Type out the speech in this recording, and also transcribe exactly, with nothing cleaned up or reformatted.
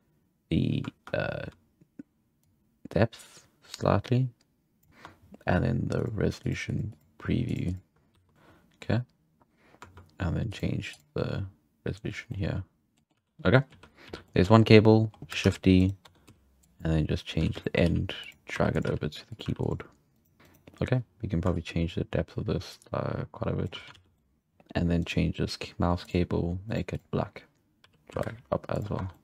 the uh, depth slightly, and then the resolution preview. Okay, and then change the resolution here. Okay, there's one cable, Shift D, and then just change the end, drag it over to the keyboard. Okay, we can probably change the depth of this uh, quite a bit, and then change this mouse cable, make it black, drag up as well.